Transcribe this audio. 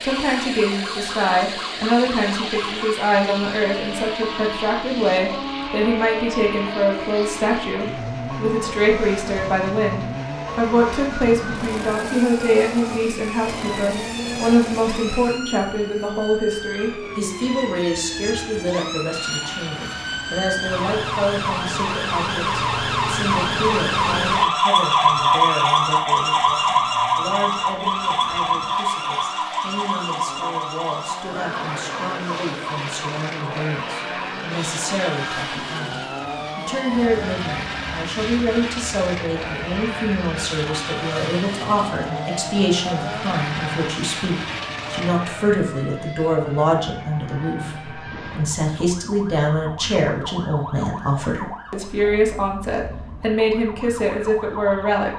Sometimes he gazes at the sky, and other times he fixes his eyes on the earth in such an abstracted way that he might be taken for a closed statue, with its drapery stirred by the wind. Of what took place between Don Quixote and his niece and housekeeper, one of the most important chapters in the whole history. His feeble rays scarcely lit up the rest of the chamber, but as their light fell upon the sacred objects, it seemed a clear flying from heaven on the bare and undecorated. A large ebony and ivory crucifix hanging on the discolored wall stood out in strong relief from the surrounding grayness, and necessarily caught the eye. He turned here at midnight. I shall be ready to celebrate the only funeral service that we are able to offer in expiation of the crime of which you speak. She knocked furtively at the door of a lodging under the roof, and sat hastily down on a chair which an old man offered her. Its furious onset, and made him kiss it as if it were a relic,